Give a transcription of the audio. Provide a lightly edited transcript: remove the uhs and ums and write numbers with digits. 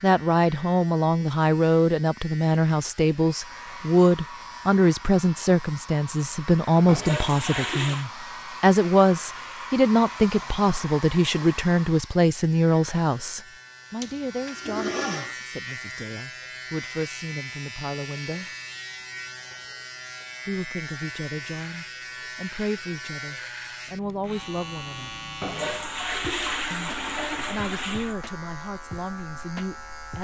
That ride home along the high road and up to the Manor House stables would, under his present circumstances, have been almost impossible to him. As it was, he did not think it possible that he should return to his place in the Earl's house. "My dear, there is John Eames," said Mrs. Dale, who had first seen him from the parlour window. "We will think of each other, John, and pray for each other, and will always love one another. And I was nearer to my heart's longings than you